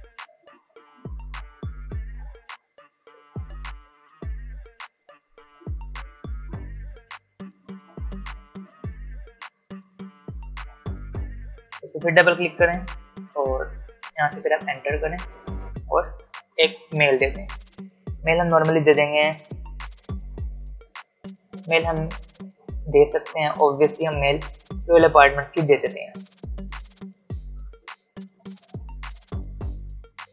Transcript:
तो फिर double click करें और यहाँ से फिर आप एंटर करें और एक मेल दे दें। मेल हम नॉर्मली दे देंगे, मेल हम दे सकते हैं ऑब्वियसली, हम मेल रॉयल अपार्टमेंट्स की दे देते हैं।